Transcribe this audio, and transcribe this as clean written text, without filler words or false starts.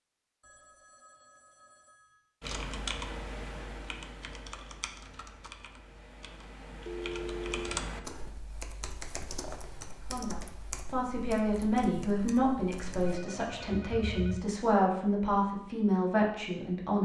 Far superior to many who have not been exposed to such temptations to swerve from the path of female virtue and honour.